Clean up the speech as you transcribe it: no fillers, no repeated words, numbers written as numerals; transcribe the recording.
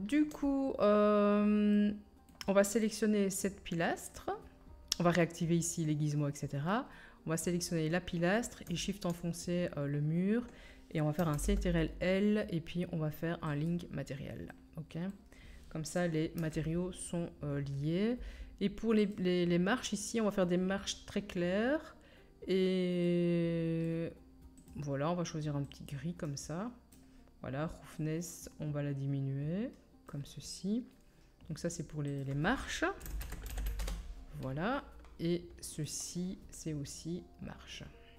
Du coup, on va sélectionner cette pilastre. On va réactiver ici les gizmos, etc. On va sélectionner la pilastre et Shift enfoncer le mur. Et on va faire un CTRL-L et puis on va faire un link matériel. Ok. Comme ça, les matériaux sont liés. Et pour les marches ici, on va faire des marches très claires. Et voilà, on va choisir un petit gris comme ça. Voilà, roughness, on va la diminuer comme ceci. Donc ça, c'est pour les marches. Voilà. Et ceci, c'est aussi marche.